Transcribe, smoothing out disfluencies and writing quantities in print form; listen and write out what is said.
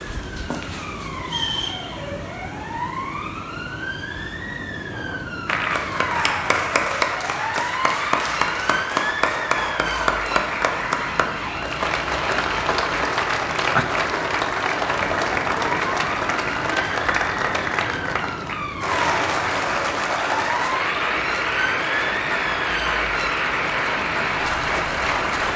(no speech)